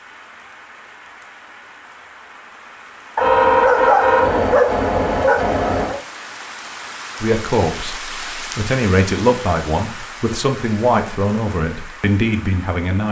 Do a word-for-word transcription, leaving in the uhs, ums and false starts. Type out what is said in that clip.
A corpse. At any rate it looked like one, with something white thrown over it. Indeed been having a night.